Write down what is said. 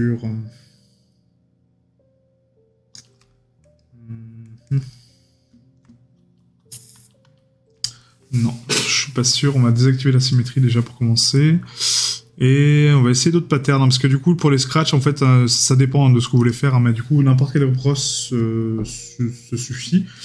Non, je suis pas sûr. On va désactiver la symétrie déjà pour commencer. Et on va essayer d'autres patterns, hein, parce que du coup, pour les scratchs, en fait, ça dépend de ce que vous voulez faire, hein, mais du coup, n'importe quelle brosse se suffit.